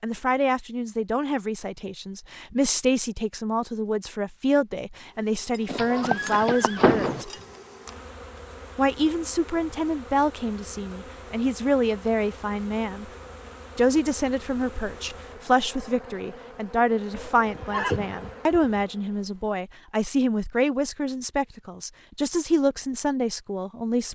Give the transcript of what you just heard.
and the Friday afternoons they don't have recitations, Miss Stacy takes them all to the woods for a field day, and they study ferns and flowers and birds. Why, even Superintendent Bell came to see me, and he's really a very fine man." Josie descended from her perch, flushed with victory, and darted a defiant glance at Anne. "I try to imagine him as a boy. I see him with gray whiskers and spectacles, just as he looks in Sunday school, only